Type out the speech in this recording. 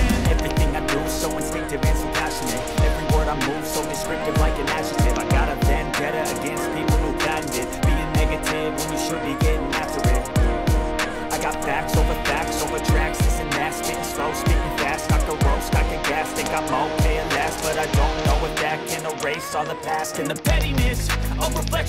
Everything I do, so instinctive and so passionate. Every word I move, so descriptive like an adjective. I got a vendetta against people who patented being negative when you should be getting after it. I got facts over tracks, this and that. Spitting slow, spitting fast, I can roast, I can gas. Think I'm okay at last, but I don't know if that can erase all the past. And the pettiness of reflection